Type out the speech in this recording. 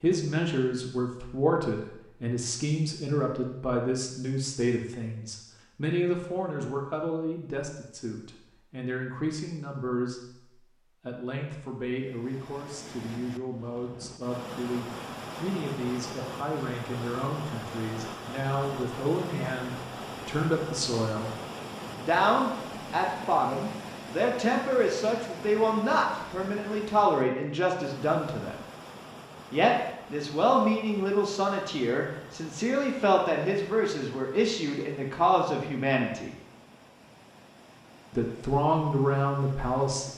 His measures were thwarted and his schemes interrupted by this new state of things. Many of the foreigners were utterly destitute, and their increasing numbers at length forbade a recourse to the usual modes of relief. Many of these of high rank in their own countries, now with hoe in hand, turned up the soil. Down at bottom, their temper is such that they will not permanently tolerate injustice done to them. Yet, this well-meaning little sonneteer sincerely felt that his verses were issued in the cause of humanity. That thronged around the palace